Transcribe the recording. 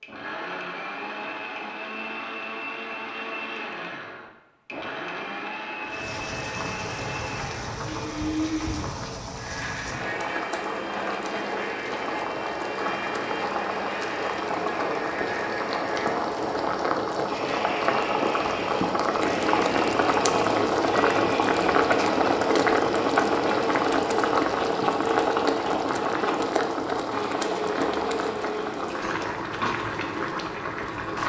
(no speech)